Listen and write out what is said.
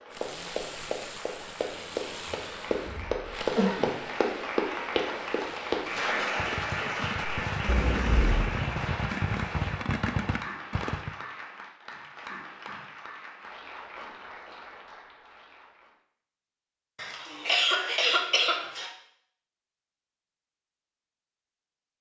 (no speech)